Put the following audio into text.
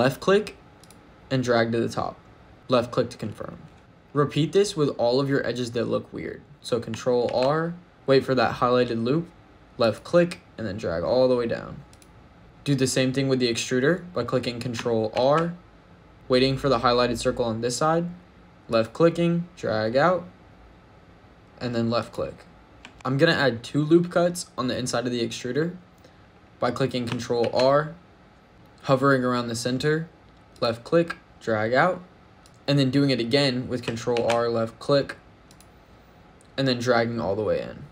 Left click and drag to the top. Left click to confirm. Repeat this with all of your edges that look weird. So Control R, wait for that highlighted loop, left click, and then drag all the way down. Do the same thing with the extruder by clicking Control R, waiting for the highlighted circle on this side, left clicking, drag out, and then left click. I'm gonna add 2 loop cuts on the inside of the extruder by clicking Control R, hovering around the center, left click, drag out, and then doing it again with Control R, left click, and then dragging all the way in.